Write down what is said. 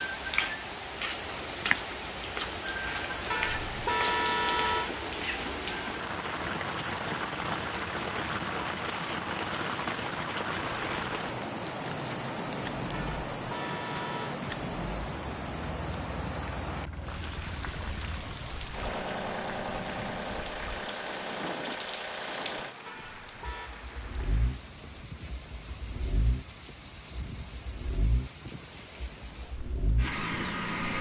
(no speech)